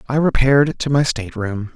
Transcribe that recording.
I repaired to my stateroom.